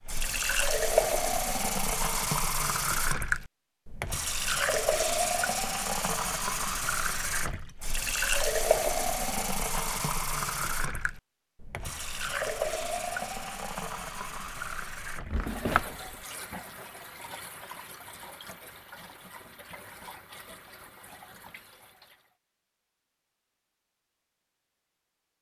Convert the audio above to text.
(no speech)